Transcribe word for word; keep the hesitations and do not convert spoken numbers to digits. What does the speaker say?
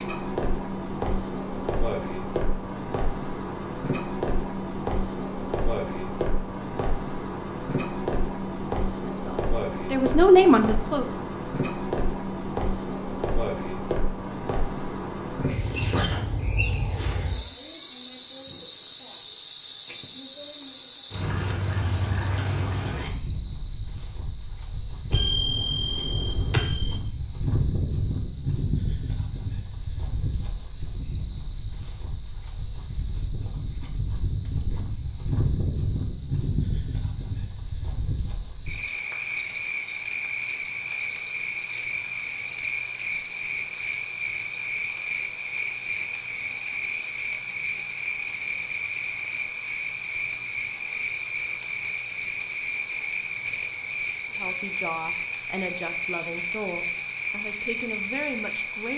There was no name on his cloak. Jaw and a just loving soul, that has taken a very much greater